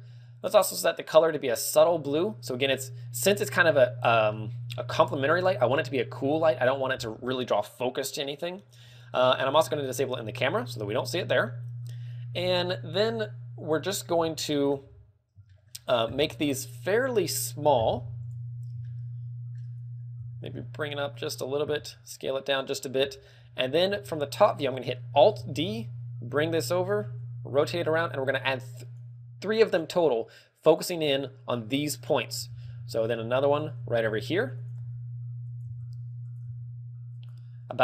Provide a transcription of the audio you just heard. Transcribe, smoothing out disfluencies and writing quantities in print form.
Let's also set the color to be a subtle blue. So again, since it's kind of a complementary light, I want it to be a cool light. I don't want it to really draw focus to anything. And I'm also going to disable it in the camera so that we don't see it there. And then we're just going to make these fairly small. Maybe bring it up just a little bit, scale it down just a bit. And then from the top view, I'm going to hit Alt-D, bring this over, rotate it around, and we're going to add 3 of them total, focusing in on these points. So then another one right over here.